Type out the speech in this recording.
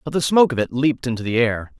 but the smoke of it leaped into the air.